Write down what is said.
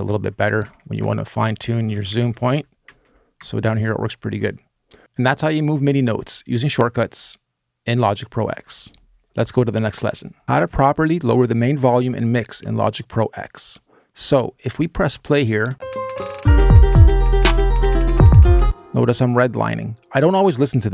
a little bit better when you want to fine tune your zoom point. So down here, it works pretty good. And that's how you move MIDI notes using shortcuts in Logic Pro X. Let's go to the next lesson. How to properly lower the main volume and mix in Logic Pro X. So if we press play here, notice I'm redlining. I don't always listen to